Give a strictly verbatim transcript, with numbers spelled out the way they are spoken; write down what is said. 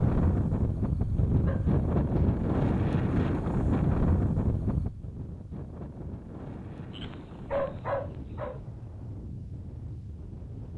(no speech)